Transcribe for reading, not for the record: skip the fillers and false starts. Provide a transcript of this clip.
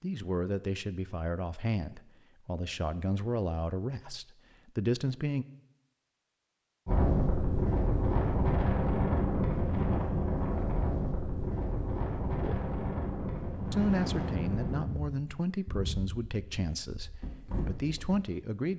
These were that they should be fired offhand, while the shotguns were allowed a rest, the distance being soon ascertained that not more than 20 persons would take chances, but these 20 agreed